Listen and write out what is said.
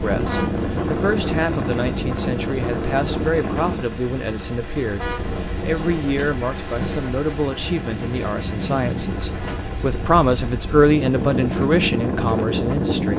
progress. The first half of the 19th century had passed very profitably when Edison appeared. Every year marked by some notable achievement in the arts and sciences, with promise of its early and abundant fruition in commerce and industry.